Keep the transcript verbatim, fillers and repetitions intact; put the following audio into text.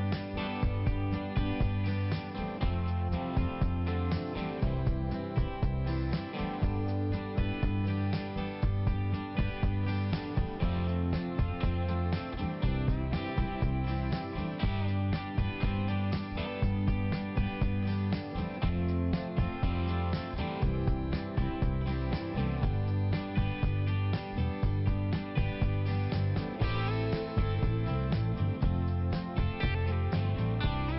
(no speech)